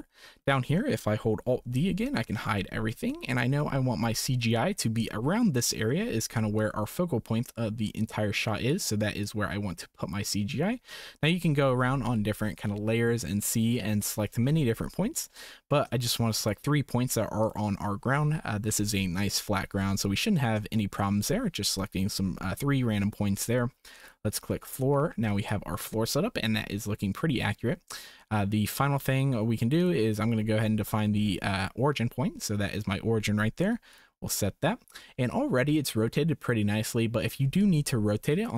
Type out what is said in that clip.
Down here, if I hold Alt-D again, I can hide everything, and I know I want my CGI to be around this area is kind of where our focal point of the entire shot is, so that is where I want to put my CGI. Now you can go around on different kind of layers and see and select many different points, but I just want to select 3 points that are on our ground. This is a nice flat ground, so we shouldn't have any problems there, just selecting some 3 random points there. Let's click floor. Now we have our floor set up, and that is looking pretty accurate. The final thing we can do is I'm going to go ahead and define the origin point. So that is my origin right there. We'll set that, and already it's rotated pretty nicely, but if you do need to rotate it